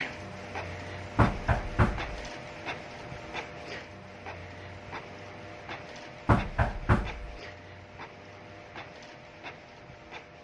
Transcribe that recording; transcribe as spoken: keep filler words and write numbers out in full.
(no speech)